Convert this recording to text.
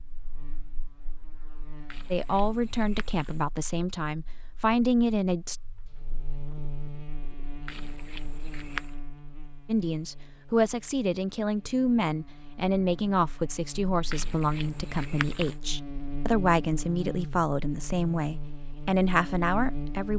They all returned to camp about the same time, finding it in a Indians, who had succeeded in killing 2 men and in making off with 60 horses belonging to Company H. Other wagons immediately followed in the same way, and in half an hour every